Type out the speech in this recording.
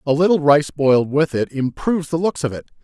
A little rice boiled with it improves the looks of it.